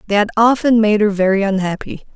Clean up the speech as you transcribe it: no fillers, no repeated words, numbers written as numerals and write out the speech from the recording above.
that often made her very unhappy.